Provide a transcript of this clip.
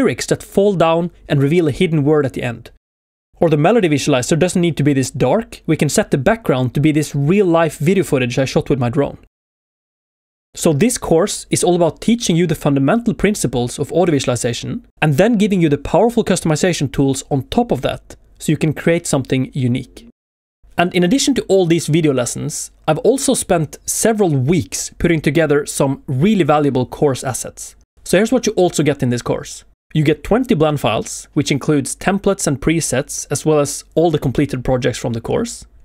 lyrics that fall down and reveal a hidden word at the end. Or the melody visualizer doesn't need to be this dark, we can set the background to be this real-life video footage I shot with my drone. So this course is all about teaching you the fundamental principles of audio visualization and then giving you the powerful customization tools on top of that, so you can create something unique. And in addition to all these video lessons, I've also spent several weeks putting together some really valuable course assets. So here's what you also get in this course. You get 20 blend files, which includes templates and presets, as well as all the completed projects from the course.